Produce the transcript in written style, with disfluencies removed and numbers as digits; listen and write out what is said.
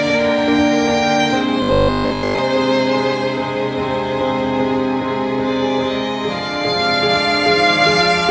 (no speech)